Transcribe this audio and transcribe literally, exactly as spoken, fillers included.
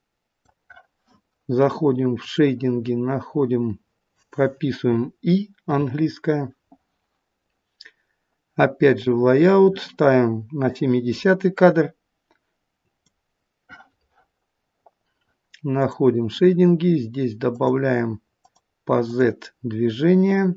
Заходим в шейдинги, находим, прописываем и английское. Опять же в layout ставим на семидесятый кадр. Находим шейдинги, здесь добавляем по Z движение.